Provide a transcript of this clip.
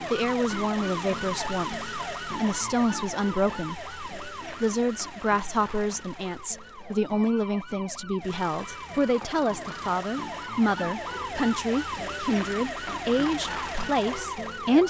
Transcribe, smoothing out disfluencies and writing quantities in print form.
The air was warm with a vaporous warmth, and the stillness was unbroken. Lizards, grasshoppers, and ants were the only living things to be beheld. For they tell us that father, mother, country, kindred, age, place, and